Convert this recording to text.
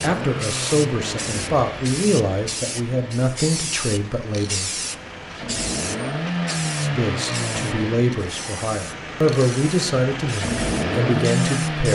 After a sober second thought, we realized that we had nothing to trade but labor. This to be laborers for hire. However, we decided to move and began to prepare